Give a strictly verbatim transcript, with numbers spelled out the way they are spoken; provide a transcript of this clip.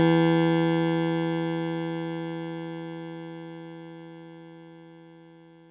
(no speech)